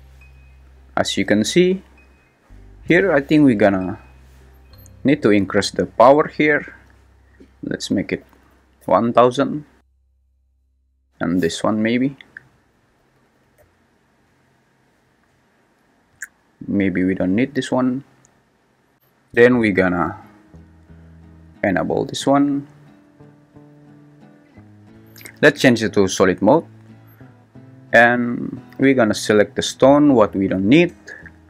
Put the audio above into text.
As you can see here, I think we're gonna need to increase the power here. Let's make it 1000, and this one maybe we don't need this one. Then we're gonna enable this one. Let's change it to solid mode, and we're gonna select the stone what we don't need.